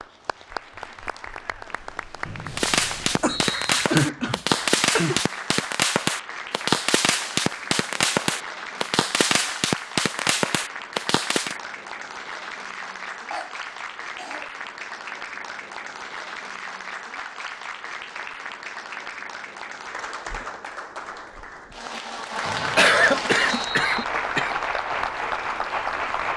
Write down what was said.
(no speech)